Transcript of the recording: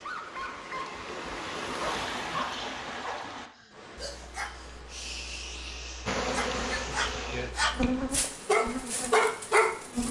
Good.